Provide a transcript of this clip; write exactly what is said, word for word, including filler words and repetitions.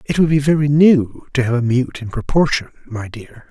It would be very new to have a mute in proportion, my dear.